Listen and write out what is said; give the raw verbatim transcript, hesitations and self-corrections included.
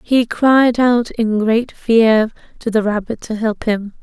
He cried out in great fear to the rabbit to help him.